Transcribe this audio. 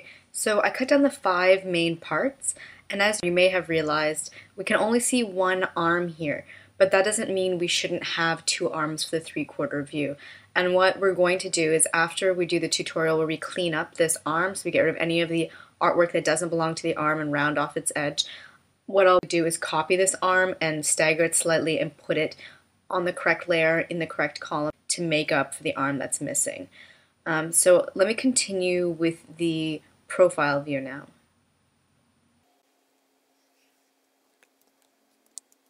So I cut down the 5 main parts, and as you may have realized, we can only see one arm here, but that doesn't mean we shouldn't have 2 arms for the 3/4 view. And what we're going to do is after we do the tutorial where we clean up this arm, so we get rid of any of the artwork that doesn't belong to the arm and round off its edge, what I'll do is copy this arm and stagger it slightly and put it on the correct layer in the correct column to make up for the arm that's missing. So let me continue with the profile view now.